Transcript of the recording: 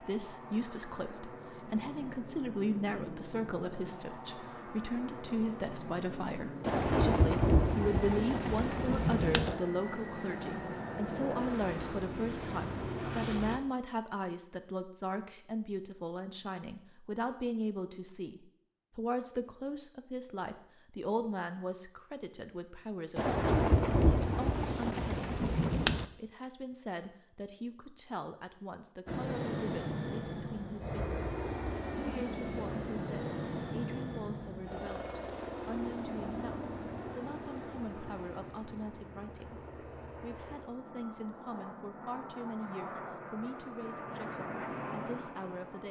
This Eustace closed, and having considerably narrowed the circle of his search, returned to his desk by the fire. Occasionally he would relieve one or other of the local clergy, and so I learnt for the first time that a man might have eyes that looked dark and beautiful and shining without being able to see. Towards the close of his life the old man was credited with powers of vision that seemed almost uncanny. It has been said that he could tell at once the colour of a ribbon placed between his fingers. 2 years before his death, Adrian Bolsover developed, unknown to himself, the not uncommon power of automatic writing. We've had all things in common for far too many years for me to raise objections at this hour of the day.